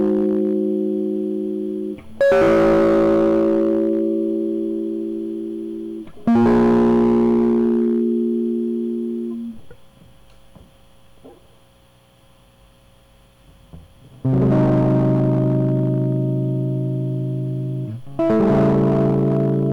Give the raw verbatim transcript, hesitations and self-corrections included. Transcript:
(no speech)